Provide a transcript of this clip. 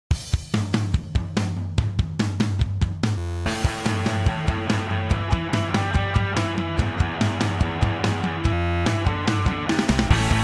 (no speech)